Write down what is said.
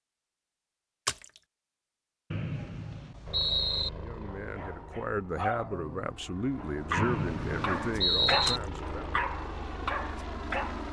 young man had acquired the habit of absolutely observing everything at all times around him.